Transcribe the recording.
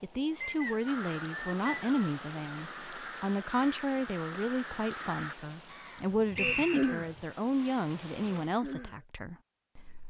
Yet these two worthy ladies were not enemies of Anne. On the contrary, they were really quite fond of her, and would have defended her as their own young had anyone else attacked her.